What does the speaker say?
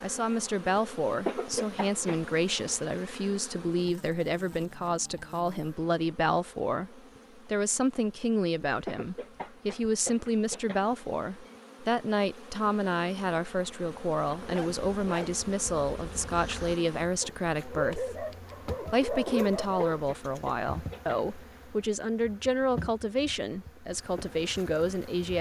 I saw Mr. Balfour, so handsome and gracious that I refused to believe there had ever been cause to call him Bloody Balfour. There was something kingly about him, yet he was simply Mr. Balfour. That night, Tom and I had our first real quarrel, and it was over my dismissal of the Scotch lady of aristocratic birth. Life became intolerable for a while, which is under general cultivation, as cultivation goes in Asiatic